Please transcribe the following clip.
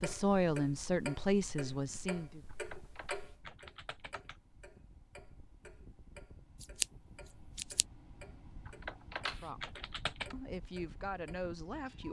The soil in certain places was seen to... If you've got a nose left, you